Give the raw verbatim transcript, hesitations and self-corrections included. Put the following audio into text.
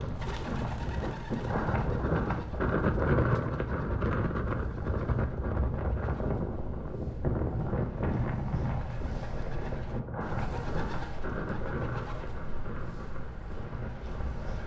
(no speech)